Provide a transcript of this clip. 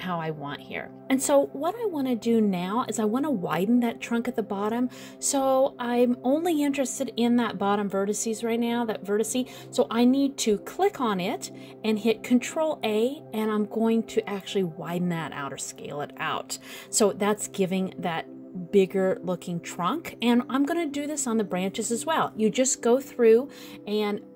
how I want here. And so what I want to do now is I want to widen that trunk at the bottom. So I'm only interested in that bottom vertices right now, that vertice. So I need to click on it and hit Control A, and I'm going to actually widen that out or scale it out. So that's giving that bigger looking trunk, and I'm going to do this on the branches as well. You just go through and